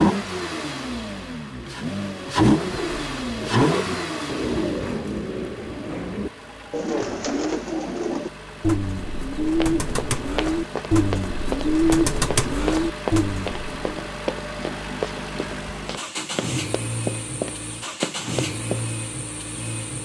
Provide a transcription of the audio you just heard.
(no speech)